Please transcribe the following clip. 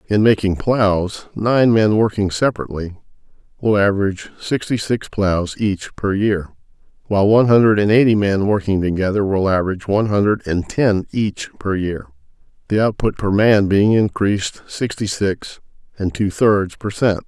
In making plows, 9 men working separately will average 66 plows each per year, while 180 men working together will average 110 each per year, the output per man being increased 66 2/3%.